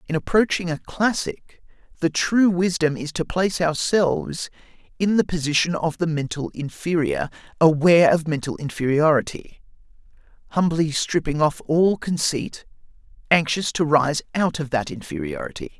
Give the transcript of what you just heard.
In approaching a classic, the true wisdom is to place ourselves in the position of the mental inferior, aware of mental inferiority, humbly stripping off all conceit, anxious to rise out of that inferiority.